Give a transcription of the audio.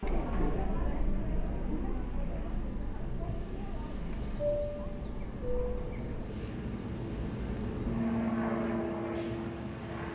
(no speech)